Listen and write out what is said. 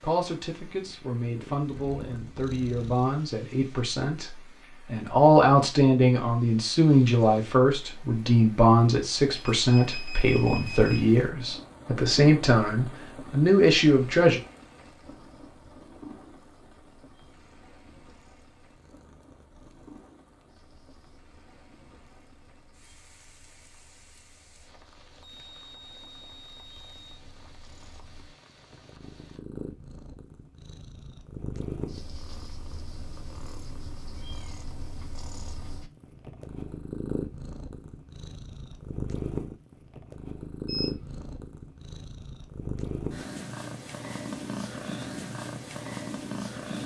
Call certificates were made fundable in 30-year bonds at 8%, and all outstanding on the ensuing July 1st were deemed bonds at 6% payable in 30 years. At the same time, a new issue of Treasury